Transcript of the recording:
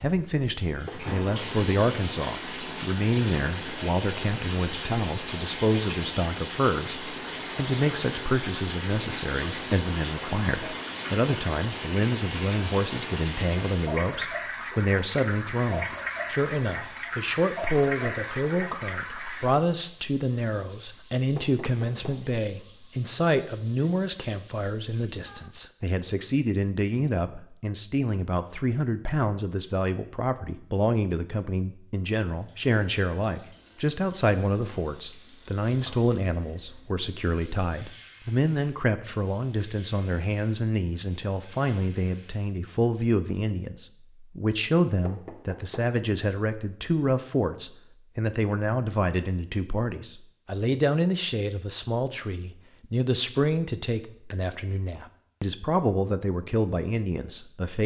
Having finished here, they left for the Arkansas, remaining there while their captain went to Taos to dispose of their stock of furs, and to make such purchases of necessaries as the men required. At other times, the limbs of the running horses get entangled in the ropes, when they are suddenly thrown. Sure enough, a short pull with a favorable current brought us to the Narrows and into Commencement Bay, in sight of numerous campfires in the distance. They had succeeded in digging it up and stealing about 300 pounds of this valuable property, belonging to the company in general, share and share alike. Just outside one of the forts, the 9 stolen animals were securely tied. The men then crept for a long distance on their hands and knees until finally they obtained a full view of the Indians, which showed them that the savages had erected 2 rough forts, and that they were now divided into 2 parties. I lay down in the shade of a small tree near the spring to take an afternoon nap. It is probable that they were killed by Indians, a fate